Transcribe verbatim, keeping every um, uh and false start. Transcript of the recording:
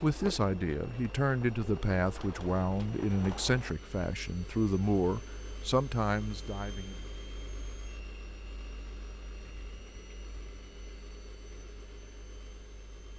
With this idea he turned into the path which wound in an eccentric fashion through the moor, sometimes diving